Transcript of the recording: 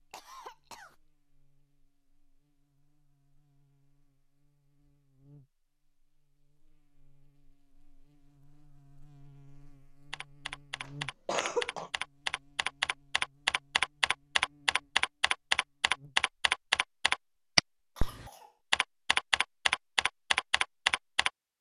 (no speech)